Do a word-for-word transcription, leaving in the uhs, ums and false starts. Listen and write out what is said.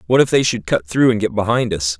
What if they should cut through and get behind us?